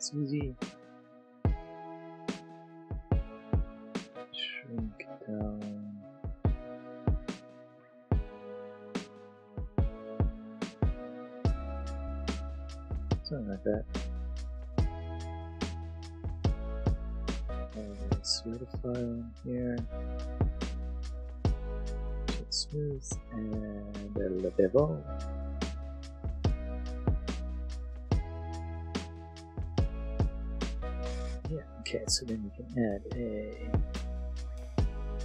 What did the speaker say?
Susie. Shrink down. Something like that. Solidify in here. Get smooth and le bevel. Yeah, okay, so then you can add a